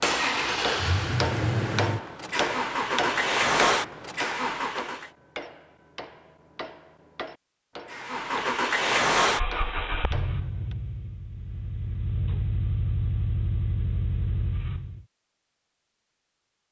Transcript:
(no speech)